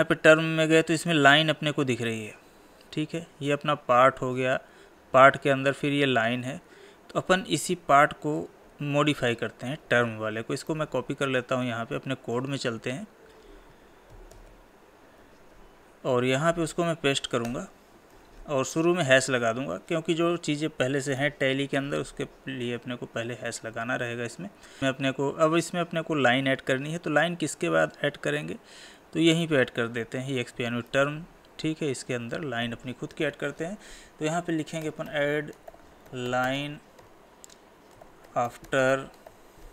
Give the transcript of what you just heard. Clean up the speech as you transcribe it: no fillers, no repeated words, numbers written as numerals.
यहाँ पे टर्म में गए तो इसमें लाइन अपने को दिख रही है, ठीक है। ये अपना पार्ट हो गया, पार्ट के अंदर फिर ये लाइन है, तो अपन इसी पार्ट को मॉडिफाई करते हैं टर्म वाले को। इसको मैं कॉपी कर लेता हूँ, यहाँ पे अपने कोड में चलते हैं और यहाँ पे उसको मैं पेस्ट करूँगा और शुरू में हैश लगा दूँगा, क्योंकि जो चीज़ें पहले से हैं टैली के अंदर उसके लिए अपने को पहले हैश लगाना रहेगा। इसमें इसमें अपने को लाइन ऐड करनी है, तो लाइन किसके बाद ऐड करेंगे, तो यहीं पे ऐड कर देते हैं ये EXP एनुअल टर्म, ठीक है। इसके अंदर लाइन अपनी खुद की ऐड करते हैं, तो यहाँ पे लिखेंगे अपन ऐड लाइन आफ्टर